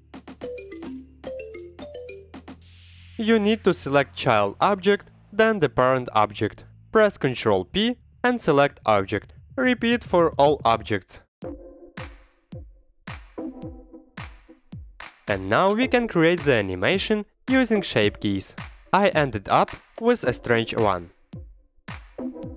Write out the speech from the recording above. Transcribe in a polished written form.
You need to select child object, then the parent object. Press Ctrl P and select object. Repeat for all objects. And now we can create the animation using shape keys. I ended up with a strange one.